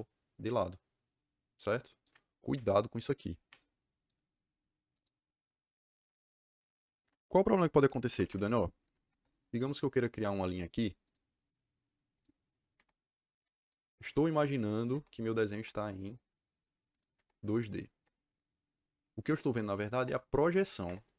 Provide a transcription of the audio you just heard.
de lado, certo? Cuidado com isso aqui. Qual o problema que pode acontecer, tio Daniel? Digamos que eu queira criar uma linha aqui. Estou imaginando que meu desenho está em 2D. O que eu estou vendo, na verdade, é a projeção